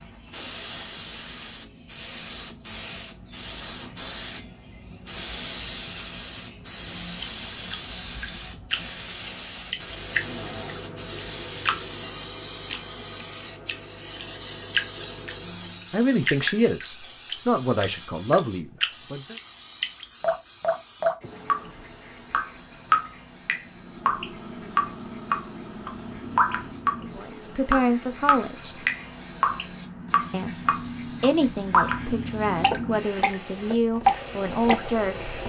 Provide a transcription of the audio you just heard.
I really think she is. Not what I should call lovely, but... Preparing for college. Anything that was picturesque, whether it was a view or an old dirt